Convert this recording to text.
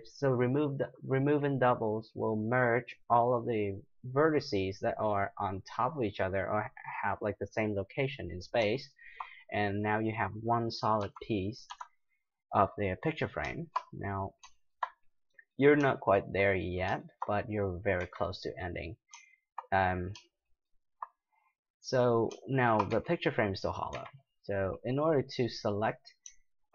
So removing doubles will merge all of the vertices that are on top of each other or have like the same location in space, and now you have one solid piece of the picture frame. Now you're not quite there yet, but you're very close to ending. So now the picture frame is still hollow. So in order to select